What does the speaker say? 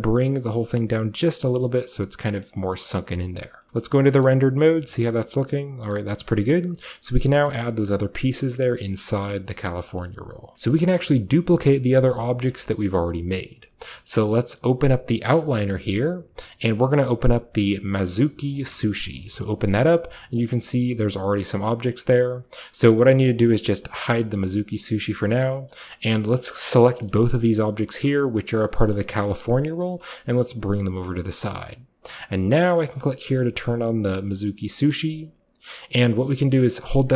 bring the whole thing down just a little bit so it's kind of more sunken in there. Let's go into the rendered mode, see how that's looking. All right, that's pretty good. So we can now add those other pieces there inside the California roll. So we can actually duplicate the other objects that we've already made. So let's open up the outliner here, and we're going to open up the Mazuki Sushi. So open that up, and you can see there's already some objects there. So what I need to do is just hide the Mazuki Sushi for now, and let's select both of these objects here, which are a part of the California roll, and let's bring them over to the side. And now I can click here to turn on the Mazuki Sushi. And what we can do is hold down